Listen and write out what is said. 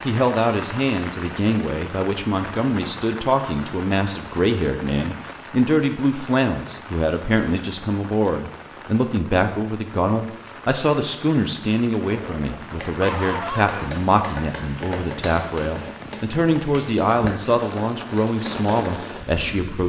He held out his hand to the gangway by which Montgomery stood talking to a massive gray-haired man in dirty blue flannels who had apparently just come aboard, and looking back over the gunwale, I saw the schooner standing away from me with the red-haired captain mocking at me over the taffrail, and turning towards the island saw the launch growing smaller as she approached